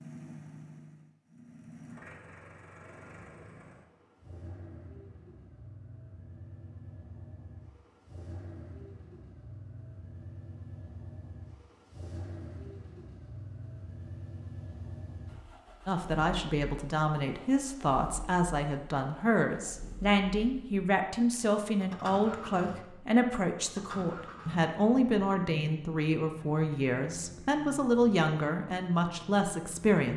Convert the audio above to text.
Enough that I should be able to dominate his thoughts as I had done hers. Landing, he wrapped himself in an old cloak and approached the court. Had only been ordained 3 or 4 years, and was a little younger and much less experienced